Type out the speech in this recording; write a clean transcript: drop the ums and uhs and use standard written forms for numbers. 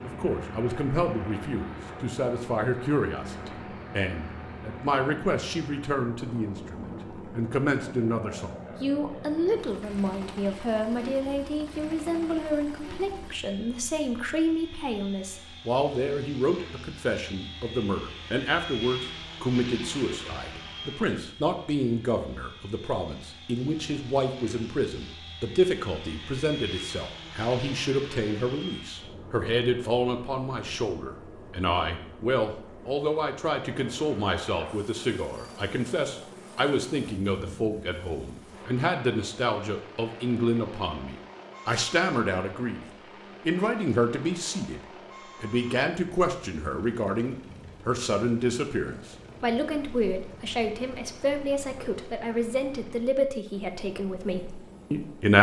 Of course, I was compelled to refuse to satisfy her curiosity, and at my request she returned to the instrument and commenced another song. You a little remind me of her, my dear lady. You resemble her in complexion, the same creamy paleness. While there, he wrote a confession of the murder, and afterwards committed suicide. The prince, not being governor of the province in which his wife was imprisoned, the difficulty presented itself how he should obtain her release. Her head had fallen upon my shoulder, and although I tried to console myself with a cigar, I confess I was thinking of the folk at home, and had the nostalgia of England upon me. I stammered out a greeting, inviting her to be seated, and began to question her regarding her sudden disappearance. By look and word, I showed him as firmly as I could that I resented the liberty he had taken with me.